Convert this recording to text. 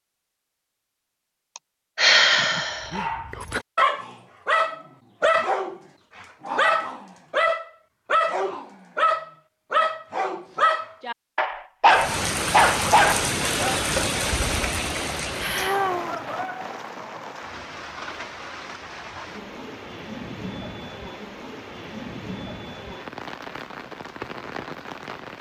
(no speech)